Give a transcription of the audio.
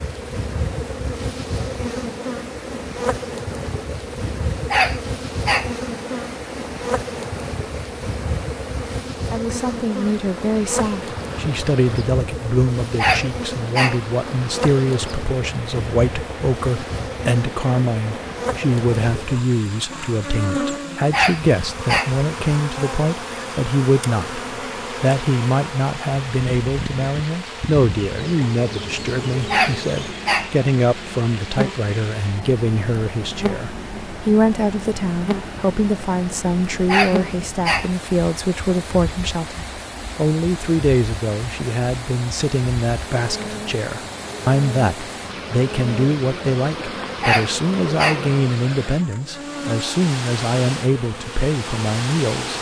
That was something that made her very sad. She studied the delicate bloom of their cheeks and wondered what mysterious proportions of white, ochre, and carmine she would have to use to obtain it. Had she guessed that when it came to the point that he would not, that he might not have been able to marry her? "No, dear, you never disturb me," he said, getting up from the typewriter and giving her his chair. He went out of the town, hoping to find some tree or haystack in the fields which would afford him shelter. Only 3 days ago she had been sitting in that basket chair. "I'm that. They can do what they like. But as soon as I gain an independence, as soon as I am able to pay for my meals,